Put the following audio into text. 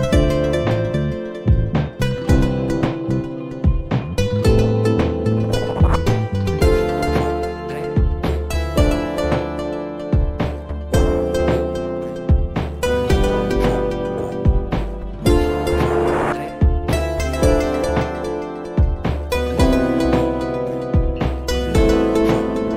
(no speech)